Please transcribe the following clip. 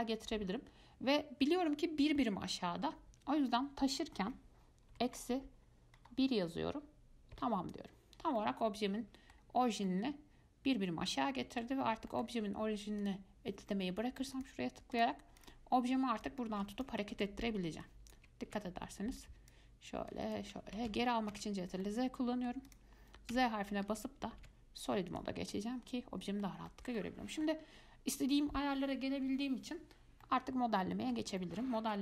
getirebilirim. Ve biliyorum ki bir birim aşağıda. O yüzden taşırken eksi 1 yazıyorum. Tamam diyorum. Tam olarak objemin orijinini bir birim aşağı getirdi ve artık objemin orijinini editlemeyi bırakırsam şuraya tıklayarak objemi artık buradan tutup hareket ettirebileceğim. Dikkat ederseniz şöyle geri almak için Ctrl+Z kullanıyorum. Z harfine basıp da Solid moda geçeceğim ki objemi daha rahatlıkla görebilirim. Şimdi istediğim ayarlara gelebildiğim için artık modellemeye geçebilirim.